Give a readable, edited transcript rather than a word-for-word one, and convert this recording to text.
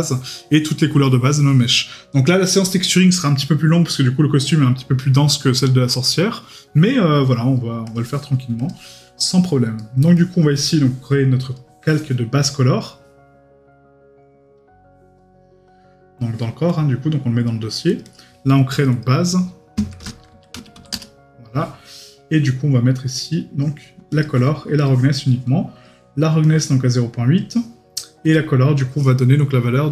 et toutes les couleurs de base de nos mèches. Donc là, la séance texturing sera un petit peu plus longue, parce que du coup, le costume est un petit peu plus dense que celle de la sorcière, mais voilà, on va le faire tranquillement, sans problème. Donc du coup, on va ici donc, créer notre calque de base color, donc dans le corps, hein, du coup, donc on le met dans le dossier. Là, on crée donc base, voilà, et du coup, on va mettre ici donc la color et la roughness uniquement. La roughness donc à 0.8, et la color, du coup, on va donner donc la valeur